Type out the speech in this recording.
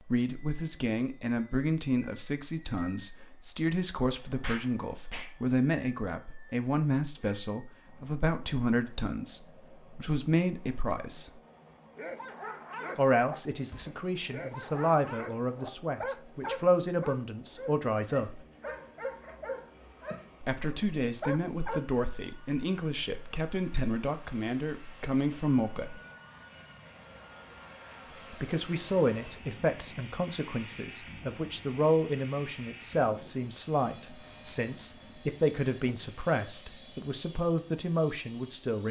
Reed, with his gang and a brigantine of 60 tons, steered his course for the Persian Gulf, where they met a Grappe, a one-masted vessel of about 200 tons, which was made a prize. Or else it is the secretion of the saliva or of the sweat, which flows in abundance or dries up. After 2 days they met with the Dorothy, an English ship, Captain Penruddock, commander, coming from Mocha. Because we saw in it effects and consequences of which the role in emotion itself seems slight, since, if they could have been suppressed, it was supposed that emotion would still remain.